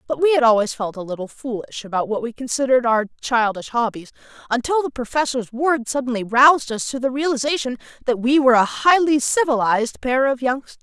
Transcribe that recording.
But we had always felt a little foolish about what we considered our childish hobbies, until the professor's word suddenly roused us to the realization that we were a highly civilized pair of youngsters.